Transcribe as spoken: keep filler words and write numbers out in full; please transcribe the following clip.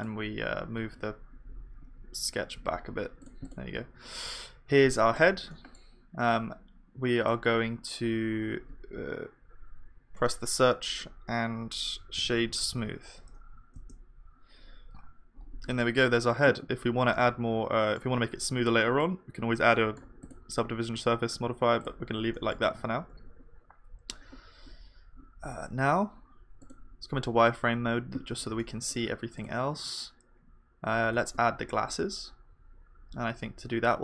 and we uh, move the sketch back a bit. There you go. Here's our head. Um, we are going to uh, press the search and shade smooth. And there we go, there's our head. If we want to add more, uh, if we want to make it smoother later on, we can always add a subdivision surface modifier, but we're going to leave it like that for now. Uh, now, let's come into wireframe mode just so that we can see everything else. Uh, let's add the glasses. And I think to do that,